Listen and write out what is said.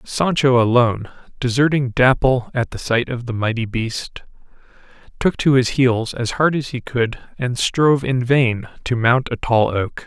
Sancho alone, deserting Dapple at the sight of the mighty beast, took to his heels as hard as he could and strove in vain to mount a tall oak.